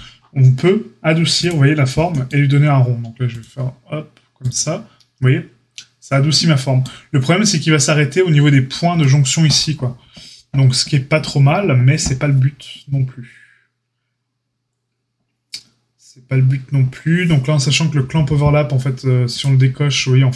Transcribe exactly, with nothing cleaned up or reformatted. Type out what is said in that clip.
on peut adoucir, vous voyez, la forme et lui donner un rond. Donc là, je vais faire hop, comme ça. Vous voyez, ça adoucit ma forme. Le problème, c'est qu'il va s'arrêter au niveau des points de jonction ici, quoi. Donc, ce qui est pas trop mal, mais c'est pas le but non plus. C'est pas le but non plus. Donc là, en sachant que le clamp overlap, en fait, euh, si on le décoche, vous voyez, en